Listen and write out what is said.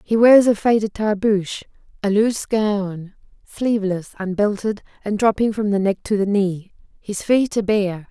He wears a faded tarbouche, a loose gown, sleeveless, unbelted, and dropping from the neck to the knee. His feet are bare.